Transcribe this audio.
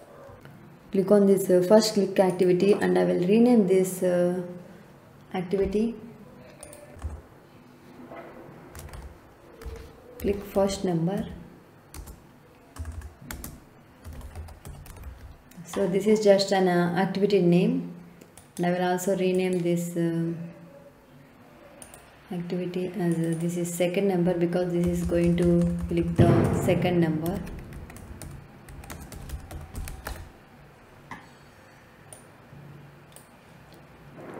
Click on this first click activity, and I will rename this activity click first number. So this is just an activity name, and I will also rename this activity as this is second number, because this is going to click the second number.